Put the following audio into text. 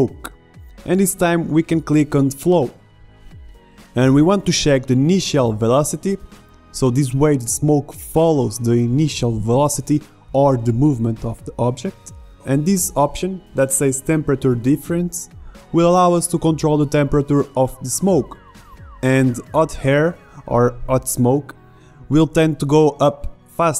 stroke. And this time we can click on flow. And we want to check the initial velocity, so this way the smoke follows the initial velocity or the movement of the object. And this option that says temperature difference will allow us to control the temperature of the smoke. And hot air or hot smoke will tend to go up faster